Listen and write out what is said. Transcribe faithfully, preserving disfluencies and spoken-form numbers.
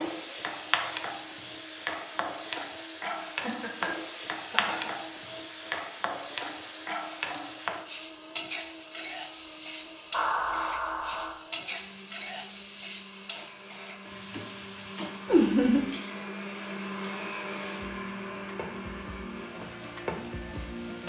(no speech)